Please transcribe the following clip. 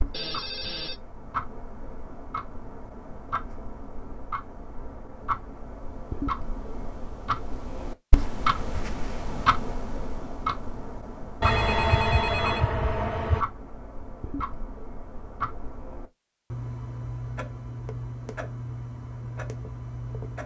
(no speech)